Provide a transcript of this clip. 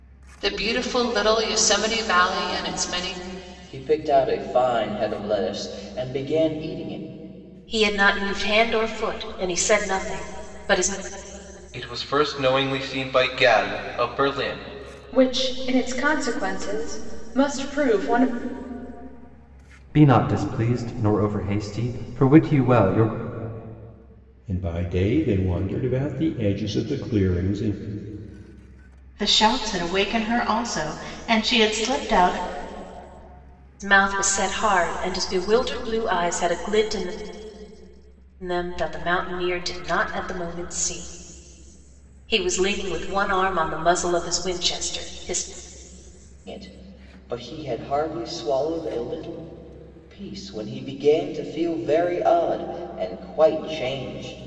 The beautiful little Yosemite Valley and its many... He picked out a fine head of lettuce and began eating it. He had not moved hand or foot, and he said nothing, but his... It was first knowingly seen by Gall of Berlin, which, in its consequences, must prove one of... Be not displeased, nor over hasty, for wit you well your... And by day they wandered about the edges of the clearings and... The shouts had awakened her also, and she had slipped out. His mouth was set hard, and his bewildered blue eyes had a glint in them that the mountaineer did not at the moment see. He was leaning with one arm on the muzzle of his Winchester, but he had hardly swallowed a little piece when he began to feel very odd and quite changed.